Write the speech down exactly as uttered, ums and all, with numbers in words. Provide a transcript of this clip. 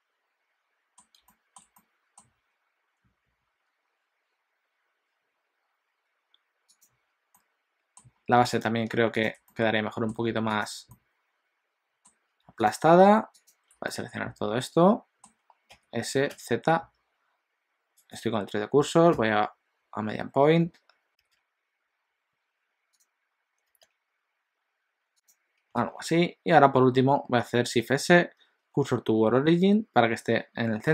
La base también creo que quedaría mejor un poquito más aplastada. Voy a seleccionar todo esto. S, Z. Estoy con el tres D cursor. Voy a, a median point. Algo así. Y ahora por último voy a hacer Shift S, Cursor to World Origin, para que esté en el centro.